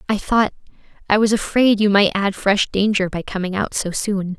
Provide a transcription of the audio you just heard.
I was afraid you might add fresh danger by coming out so soon.